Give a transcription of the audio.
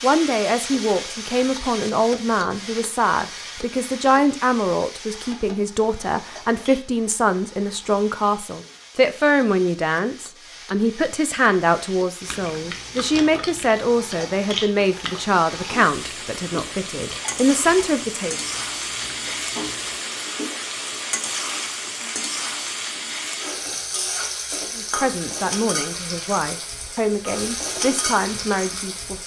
One day as he walked, he came upon an old man who was sad because the giant Ameraunt was keeping his daughter and 15 sons in a strong castle. "Sit firm when you dance," and he put his hand out towards the sole. The shoemaker said also they had been made for the child of a count, but had not fitted. In the centre of the table, presents that morning to his wife, home again, this time to marry the beautiful